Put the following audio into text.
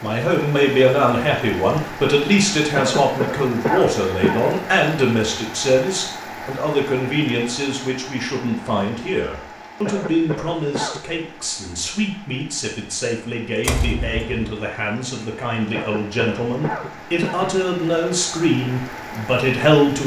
My home may be an unhappy one, but at least it has hot and cold water laid on, and domestic service, and other conveniences which we shouldn't find here. I would have been promised cakes and sweetmeats if it safely gave the egg into the hands of the kindly old gentleman. It uttered no scream, but it held to